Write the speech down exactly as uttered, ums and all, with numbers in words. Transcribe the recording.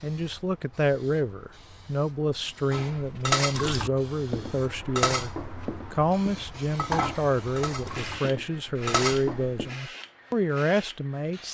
And just look at that river, noblest stream that meanders over the thirsty earth, calmest, gentlest artery that refreshes her weary bosom. For your estimates